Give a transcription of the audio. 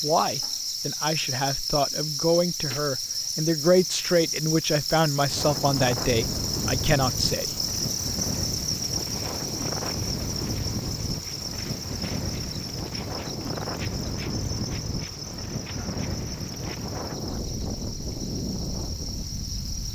Why? Then I should have thought of going to her in the great strait in which I found myself on that day. I cannot say.